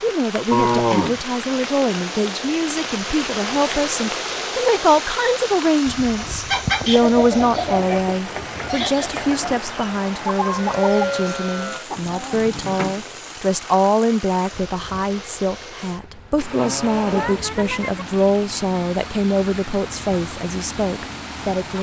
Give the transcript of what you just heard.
You know that we have to advertise a little and engage music and people to help us and make all kinds of arrangements. The owner was not far away, for just a few steps behind her was an old gentleman, not very tall, dressed all in black with a high silk hat. Both girls smiled at the expression of droll sorrow that came over the poet's face as he spoke, pathetically.